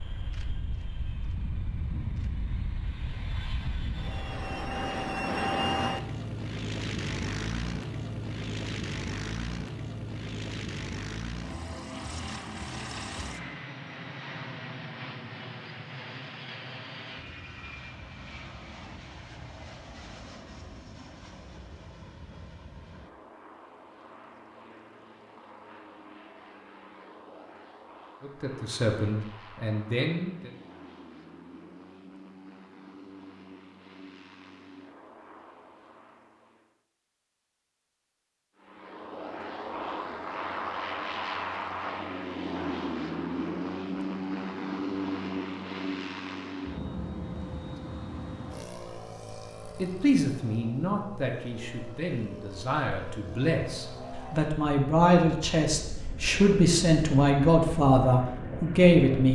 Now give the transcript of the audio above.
Looked at the serpent, and then it pleaseth me not that ye should then desire to bless, that my bridal chest should be sent to my godfather, who gave it me